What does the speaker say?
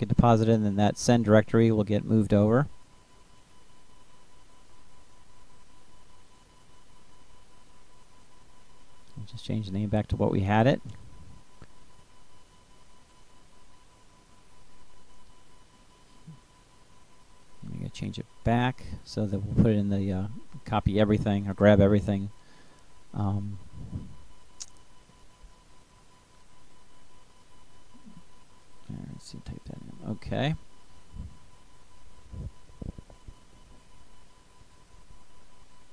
get deposited, and then that send directory will get moved over. Just change the name back to what we had it. I'm going to change it back so that we'll put it in the copy everything or grab everything. Let's see, type that in. Okay.